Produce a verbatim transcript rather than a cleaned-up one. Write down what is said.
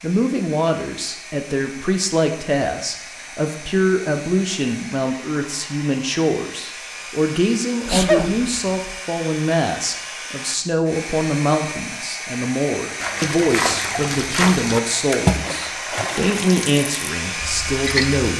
The moving waters, at their priest-like task of pure ablution round earth's human shores, or gazing on the new soft-fallen mask of snow upon the mountains and the moors, the voice from the kingdom of souls, faintly answering still the note